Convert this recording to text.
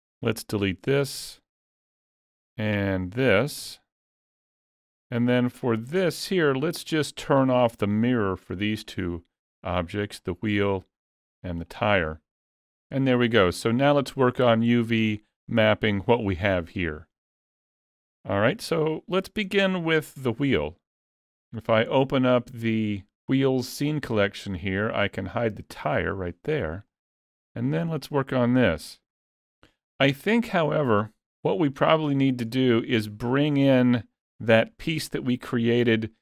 Let's delete this and this. And then for this here, let's just turn off the mirror for these two objects, the wheel and the tire. And there we go. So now let's work on UV mapping what we have here. All right, so let's begin with the wheel. If I open up the wheels scene collection here, I can hide the tire right there. And then let's work on this. I think, however, what we probably need to do is bring in that piece that we created